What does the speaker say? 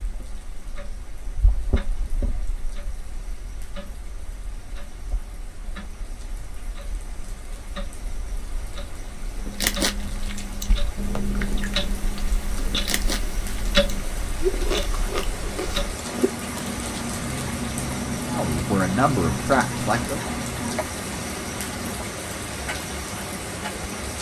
For a number of tracks like this one.